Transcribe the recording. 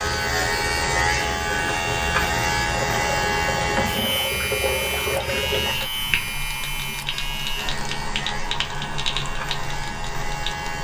(no speech)